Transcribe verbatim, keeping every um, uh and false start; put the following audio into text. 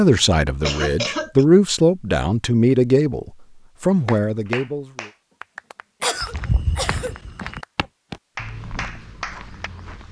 On the other side of the ridge, the roof sloped down to meet a gable, from where the gable's roof